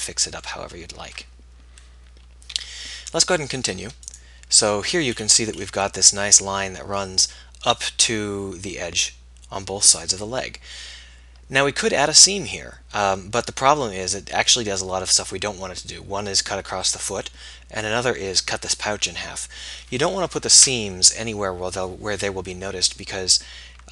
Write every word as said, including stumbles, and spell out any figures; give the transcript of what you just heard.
fix it up however you'd like. Let's go ahead and continue. So here you can see that we've got this nice line that runs up to the edge on both sides of the leg. Now we could add a seam here, um, but the problem is it actually does a lot of stuff we don't want it to do. One is cut across the foot, and another is cut this pouch in half. You don't want to put the seams anywhere where, where they will be noticed, because